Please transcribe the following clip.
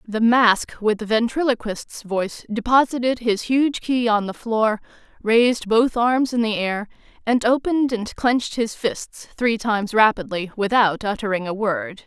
The mask with the ventriloquist's voice deposited his huge key on the floor, raised both arms in the air, and opened and clenched his fists 3 times rapidly without uttering a word.